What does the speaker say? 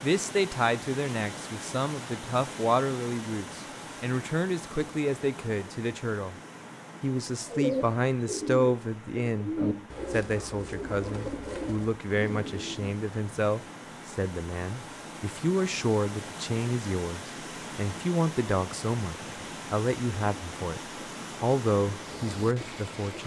This they tied to their necks with some of the tough water lily roots, and returned as quickly as they could to the turtle. "He was asleep behind the stove at the inn," said thy soldier cousin, who looked very much ashamed of himself. Said the man, "If you are sure that the chain is yours, and if you want the dog so much, I'll let you have him for it, although he's worth the fortune."